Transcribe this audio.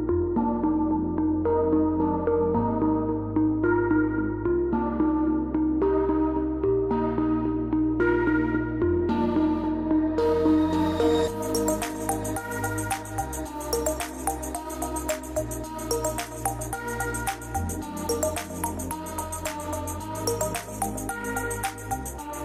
(no speech)